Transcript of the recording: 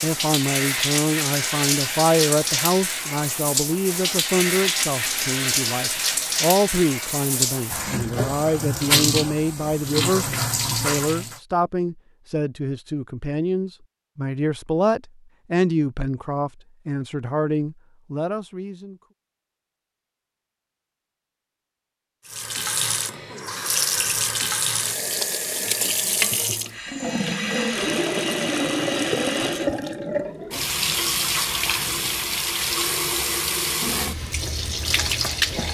If on my return I find a fire at the house, I shall believe that the thunder itself came to life. All three climbed the bank and arrived at the angle made by the river. The sailor, stopping, said to his two companions, "My dear Spilett, and you, Pencroft," answered Harding, "let us reason."